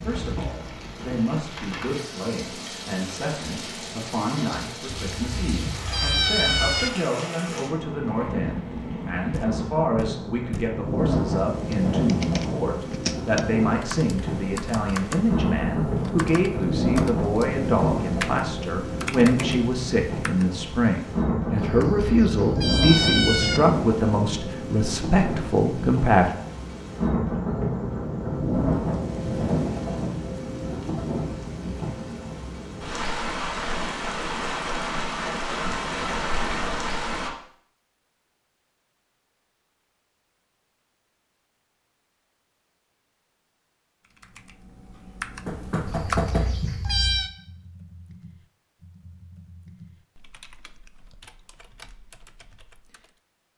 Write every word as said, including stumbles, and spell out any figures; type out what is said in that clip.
First of all, they must be good slaves, and second, a fine night for Christmas Eve. And then up the hill and over to the north end, and as far as we could get the horses up into the court, that they might sing to the Italian image man who gave Lucy the boy and dog in plaster when she was sick in the spring. At her refusal, Disi was struck with the most respectful compassion.